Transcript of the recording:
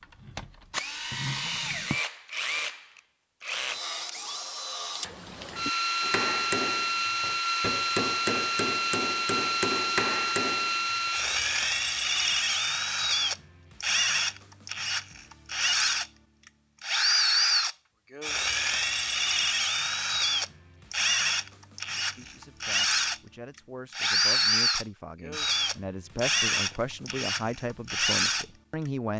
Species of cat, which at its worst is above mere pettifogging, and at its best is unquestionably a high type of diplomacy. He went